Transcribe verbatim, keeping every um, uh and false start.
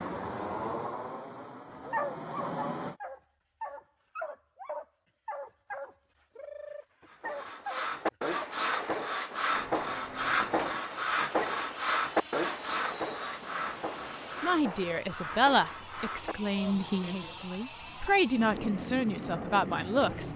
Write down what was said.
"My dear Isabella," exclaimed he hastily, "pray do not concern yourself about my looks.